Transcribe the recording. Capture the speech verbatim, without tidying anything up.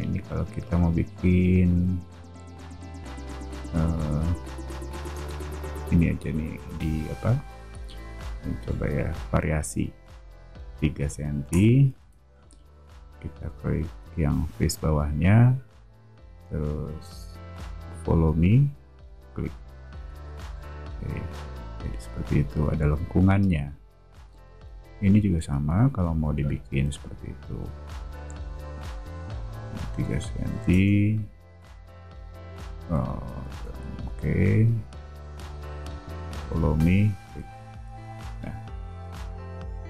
Ini kalau kita mau bikin uh, ini aja nih di apa, ini coba ya, variasi tiga sentimeter, kita klik yang face bawahnya, terus follow me, klik. Oke, jadi seperti itu, ada lengkungannya. Ini juga sama kalau mau dibikin seperti itu, tiga sentimeter. Oh, oke, okay. Follow me.